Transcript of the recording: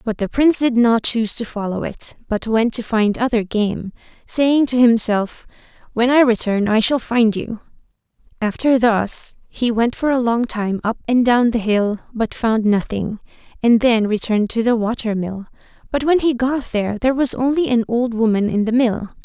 But the prince did not choose to follow it, but went to find other game, saying to himself, "When I return, I shall find you." After thus, he went for a long time up and down the hill, but found nothing, and then returned to the water mill. But when he got there was only an old woman in the mill.